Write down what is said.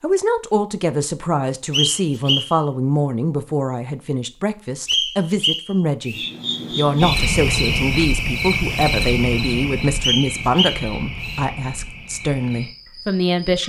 I was not altogether surprised to receive on the following morning, before I had finished breakfast, a visit from Reggie. "You're not associating these people, whoever they may be, with Mr. and Miss Bundercombe?" I asked sternly. "From the ambitious